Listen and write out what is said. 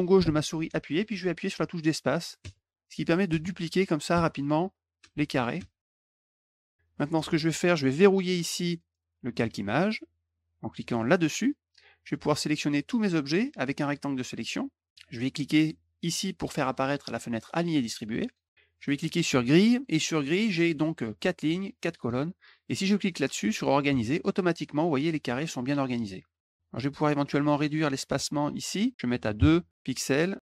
gauche de ma souris appuyé, puis je vais appuyer sur la touche d'espace, ce qui permet de dupliquer comme ça rapidement les carrés. Maintenant, ce que je vais faire, je vais verrouiller ici le calque image, en cliquant là-dessus. Je vais pouvoir sélectionner tous mes objets avec un rectangle de sélection. Je vais cliquer ici pour faire apparaître la fenêtre Aligner distribuer. Je vais cliquer sur Grille, et sur Grille, j'ai donc 4 lignes, 4 colonnes. Et si je clique là-dessus, sur Organiser, automatiquement, vous voyez, les carrés sont bien organisés. Alors, je vais pouvoir éventuellement réduire l'espacement ici. Je vais mettre à 2 pixels.